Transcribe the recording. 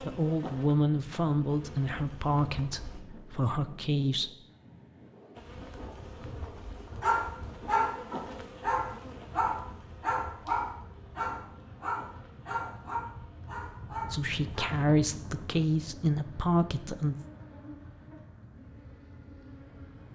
The old woman fumbled in her pocket for her keys. So she carries the keys in a pocket and